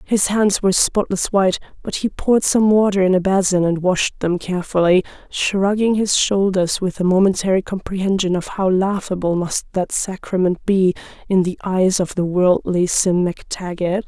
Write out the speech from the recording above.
His hands were spotless white, but he poured some water in a basin and washed them carefully, shrugging his shoulders with a momentary comprehension of how laughable must that sacrament be in the eyes of the worldly Sim MacTaggart.